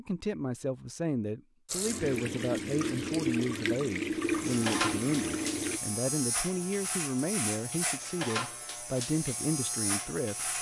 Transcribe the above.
I content myself with saying that Felipe was about 8 and 40 years of age when he went to the Indies, and that in the 20 years he remained there, he succeeded, by dint of industry and thrift,